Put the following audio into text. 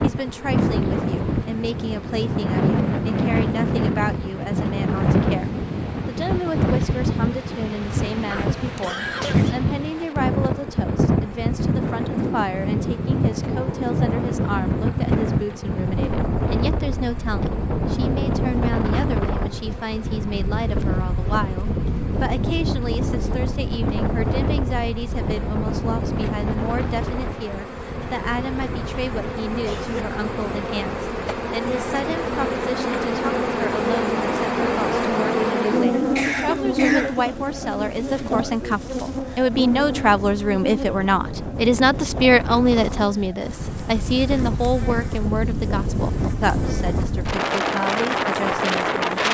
He's been trifling with you, and making a plaything of you, and caring nothing about you as a man ought to care." The gentleman with the whiskers hummed a tune in the same manner as before, then pending the arrival of the toast, advanced to the front of the fire, and taking his coat tails under his arm, looked at his boots and ruminated. "And yet there's no telling. She may turn round the other way when she finds he's made light of her all the while." But occasionally, since Thursday evening, her dim anxieties had been almost lost behind the more definite fear that Adam might betray what he knew to her uncle and aunt, and his sudden proposition to talk with her alone had set her thoughts to work in a new way. The traveller's room at the White Horse Cellar is of course uncomfortable. It would be no traveller's room if it were not. It is not the spirit only that tells me this. I see it in the whole work and word of the gospel. "So," said Mr. Priestley proudly, addressing Miss Granville,